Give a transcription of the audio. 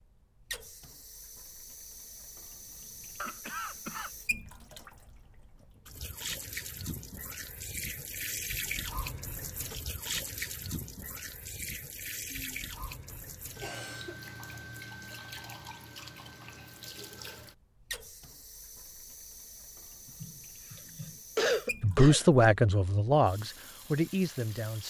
Boost the wagons over the logs, or to ease them down